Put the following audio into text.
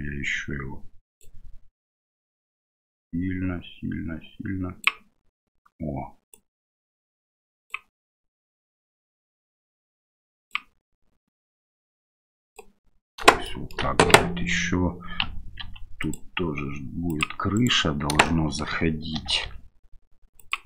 Я еще его сильно. О. Вот так вот еще. Тут тоже будет крыша, должно заходить.